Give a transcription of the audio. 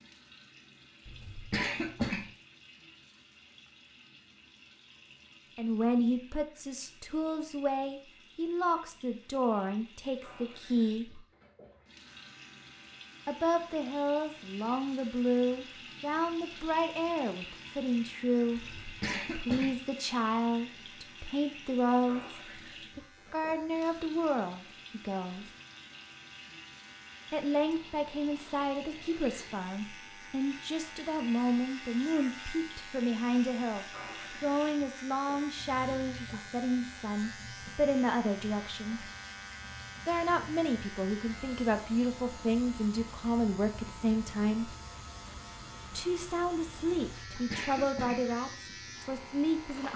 And when he puts his tools away, he locks the door and takes the key. Above the hills, along the blue, round the bright air with footing true, to please the child, to paint the rose, the gardener of the world he goes. At length I came in sight of the keeper's farm, and just at that moment the moon peeped from behind a hill, throwing its long shadows with the setting sun, but in the other direction. There are not many people who can think about beautiful things and do common work at the same time. Too sound asleep to be troubled by the rats, for sleep is an